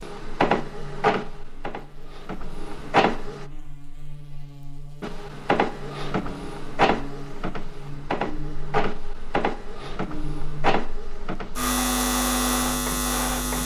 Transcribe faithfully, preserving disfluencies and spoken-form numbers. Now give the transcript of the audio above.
(no speech)